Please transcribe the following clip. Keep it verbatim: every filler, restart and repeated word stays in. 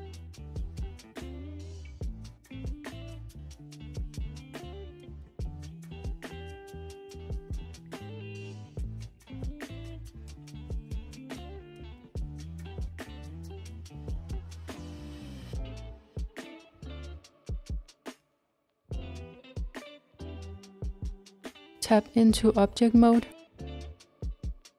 Tap into Object Mode.